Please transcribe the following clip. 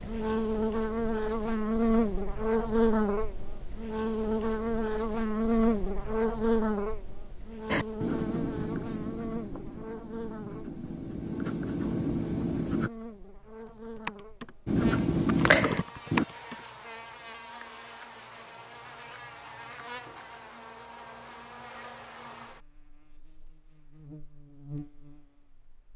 (no speech)